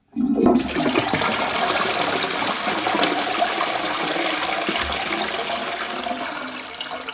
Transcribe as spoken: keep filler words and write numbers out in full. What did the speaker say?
(no speech)